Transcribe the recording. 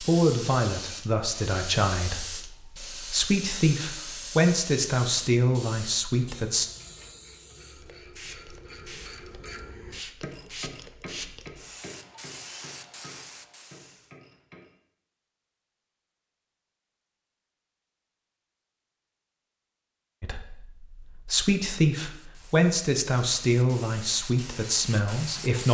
Forward, violet, thus did I chide. Sweet thief, whence didst thou steal thy sweet that's... Sweet thief, whence didst thou steal thy sweet that smells, if not